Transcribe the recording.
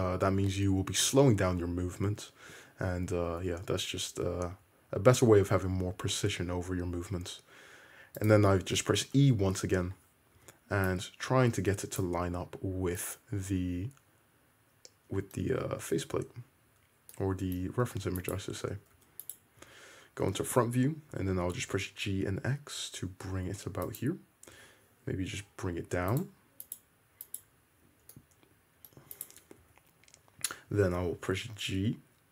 that means you will be slowing down your movement. And yeah, that's just a better way of having more precision over your movements. And then I just press E once again and trying to get it to line up with the faceplate, or the reference image, I should say. Go into front view, and then I'll just press G and X to bring it about here. Maybe just bring it down. Then I will press G